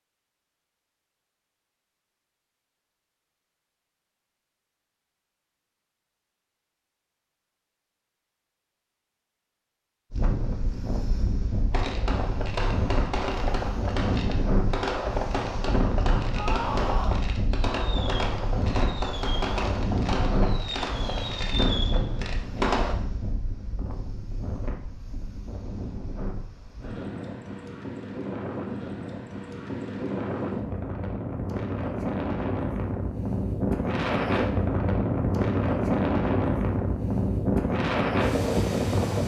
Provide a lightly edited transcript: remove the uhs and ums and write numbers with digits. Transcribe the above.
(no speech)